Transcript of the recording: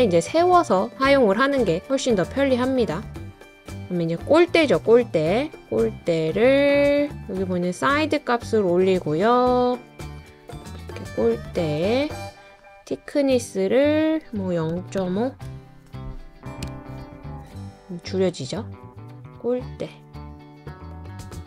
이제 세워서 사용을 하는 게 훨씬 더 편리합니다. 그러면 이제 골대죠, 골대. 골대를 여기 보이는 사이드 값을 올리고요. 이렇게 골대에 티크니스를 뭐 0.5 줄여지죠. 골대.